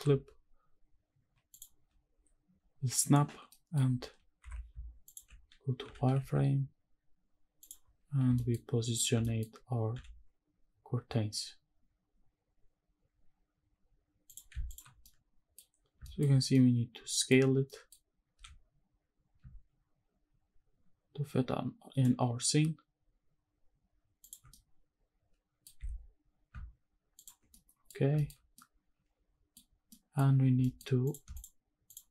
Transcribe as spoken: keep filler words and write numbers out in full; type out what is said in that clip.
clip will snap and go to wireframe, and we positionate our curtains. So you can see we need to scale it to fit on in our scene. Okay, and we need to